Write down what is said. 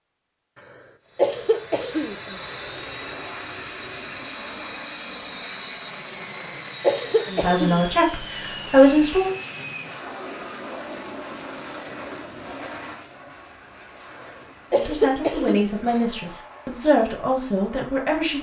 $10,000 check. I was in store. Percent of the winnings of my mistress. Observed also that wherever she